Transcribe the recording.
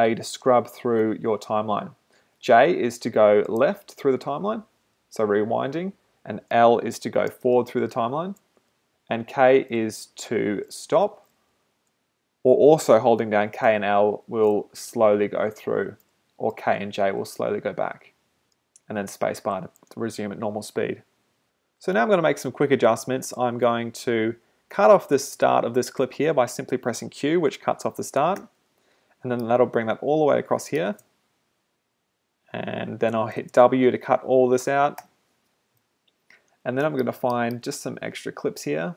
to scrub through your timeline. J is to go left through the timeline, so rewinding, and L is to go forward through the timeline, and K is to stop, or also holding down K and L will slowly go through, or K and J will slowly go back, and then spacebar to resume at normal speed. So now I'm going to make some quick adjustments. I'm going to cut off the start of this clip here by simply pressing Q, which cuts off the start, and then that'll bring that all the way across here. And then I'll hit W to cut all this out. And then I'm going to find just some extra clips here.